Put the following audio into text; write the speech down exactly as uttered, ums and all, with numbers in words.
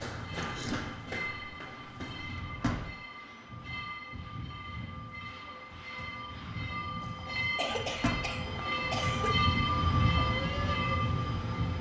(no speech)